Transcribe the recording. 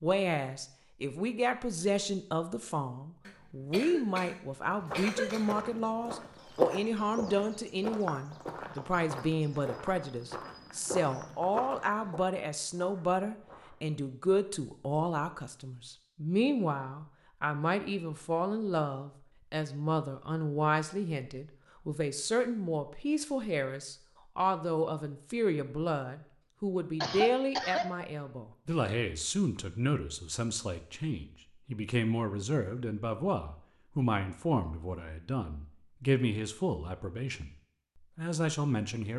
Whereas, if we got possession of the farm, we might, without breaching the market laws or any harm done to anyone, the price being but a prejudice, sell all our butter as snow butter and do good to all our customers. Meanwhile, I might even fall in love, as Mother unwisely hinted, with a certain more peaceful heiress, although of inferior blood, who would be daily at my elbow. De la Haye soon took notice of some slight change. He became more reserved, and Bavois, whom I informed of what I had done, gave me his full approbation. As I shall mention here